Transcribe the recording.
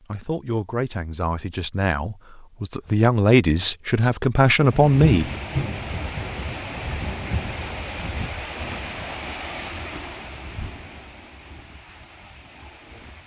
I thought your great anxiety just now was that the young ladies should have compassion upon me.